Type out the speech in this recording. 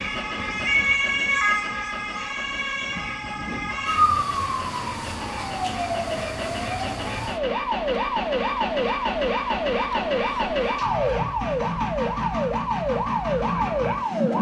(no speech)